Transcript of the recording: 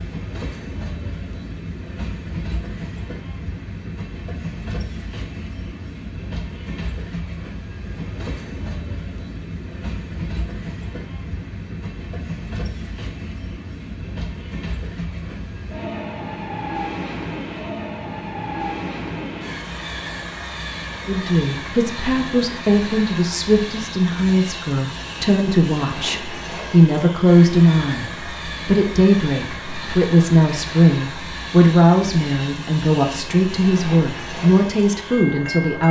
His path was open to the swiftest and highest girl turned to watch. He never closed an eye. But at daybreak, for it was now spring, would rouse Mary and go off straight to his work, nor taste food until the hour